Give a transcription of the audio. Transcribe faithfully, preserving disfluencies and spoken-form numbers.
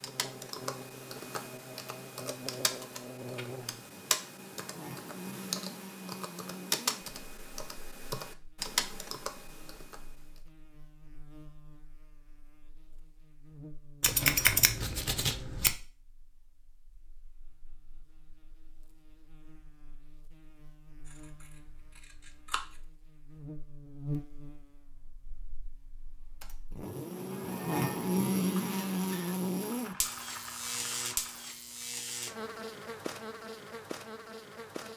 (no speech)